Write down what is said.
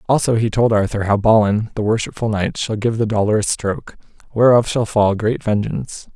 Also he told Arthur how Balin, the worshipful knight, shall give the Dolorous Stroke, whereof shall fall great vengeance.